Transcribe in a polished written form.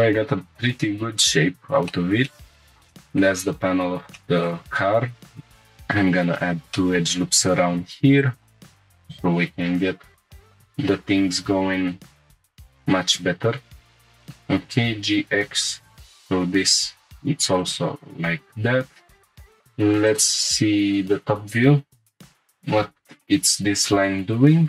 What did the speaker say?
I got a pretty good shape out of it. That's the panel of the car. I'm gonna add 2 edge loops around here so we can get the things going much better. Okay, GX, so this, it's also like that. Let's see the top view. What is this line doing?